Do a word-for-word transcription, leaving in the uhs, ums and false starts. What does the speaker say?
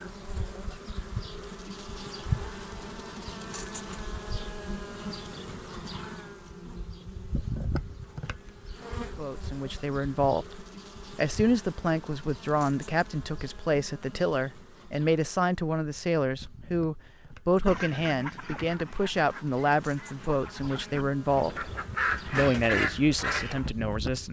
boats in which they were involved. As soon as the plank was withdrawn, the captain took his place at the tiller, and made a sign to one of the sailors, who, boat-hook in hand, began to push out from the labyrinth of boats in which they were involved. Knowing that it was useless, attempting no resistance,